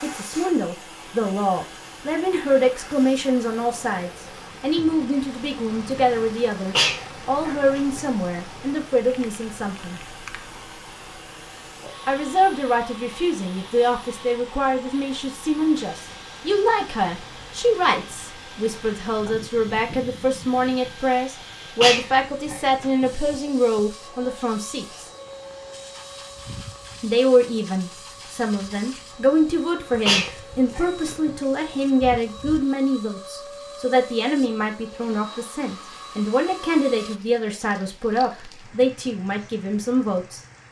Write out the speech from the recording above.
It's a swindle. The law. Levin heard exclamations on all sides, and he moved into the big room together with the others, all hurrying somewhere and afraid of missing something. I reserve the right of refusing if the office they required of me should seem unjust. You like her. She writes, whispered Hulda to Rebecca the first morning at prayers, where the faculty sat in an opposing row on the front seats. They were even, some of them, going to vote for him, and purposely to let him get a good many votes, so that the enemy might be thrown off the scent, and when a candidate of the other side was put up, they too might give him some votes.